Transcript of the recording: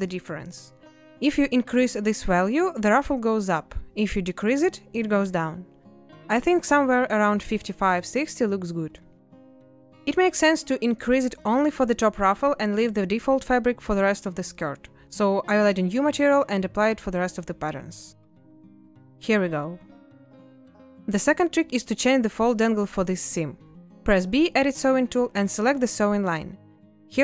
the difference. If you increase this value, the ruffle goes up. If you decrease it, it goes down. I think somewhere around 55-60 looks good. It makes sense to increase it only for the top ruffle and leave the default fabric for the rest of the skirt. So I will add a new material and apply it for the rest of the patterns. Here we go. The second trick is to change the fold angle for this seam. Press B at its sewing tool and select the sewing line.